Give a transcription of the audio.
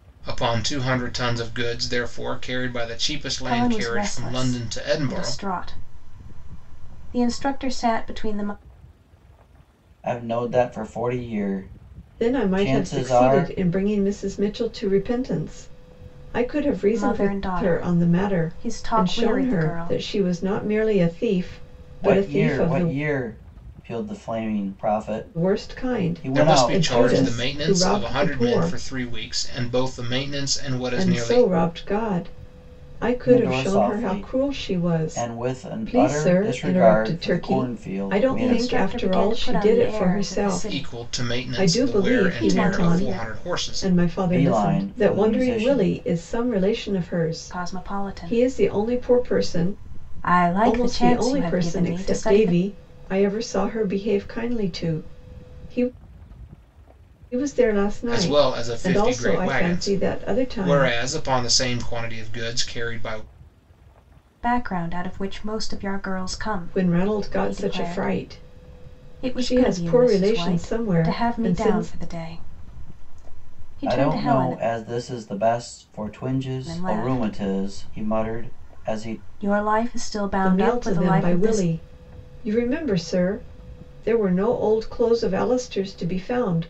Upon 200 tons of goods, therefore, carried by the cheapest land carriage from London to Edinburgh. Distraught. The instructor sat between them. I've known that for 40 years. Then I might have succeeded in bringing Mrs. Mitchell to repentance. I could have reasoned with her on the matter and shown her that she was not merely a thief, but a thief of the year, appealed the flaming prophet. Worst kind. There must be charged the maintenance of 100 men for 3 weeks, and both the maintenance and what is nearly... And so robbed God. I could have shown her how cruel she was. And with an utter disregard for the cornfield, I don't think, after all, she did it for herself. Equal to maintenance, the wear and tear of 400 horses. And my father listened. That Wandering Willie is some relation of hers. Cosmopolitan. He is the only poor person, almost the only person except Davy, I ever saw her behave kindly to. He was there last night, as well as 50 and also great wagons, I fancy that other time. Whereas, upon the same quantity of goods carried by... Background out of which most of your girls come. When Ranald got such a fright. It was she has poor relations somewhere, to have me down for the day. He I don't know as this is the best for twinges or rheumatiz, he muttered, as he... Your life is still bound up with the life of Willie. You remember, sir, there were no old clothes of Alistair's to be found.